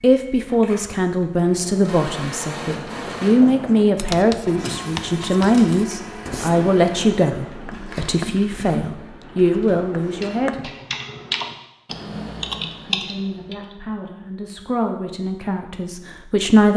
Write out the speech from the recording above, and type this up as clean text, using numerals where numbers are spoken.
If before this candle burns to the bottom, said he, you make me a pair of boots reaching to my knees, I will let you go. But if you fail, you will lose your head. Containing a black powder and a scroll written in characters which neither